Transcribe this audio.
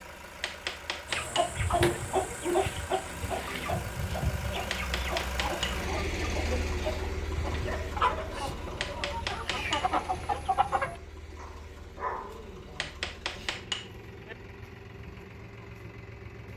(no speech)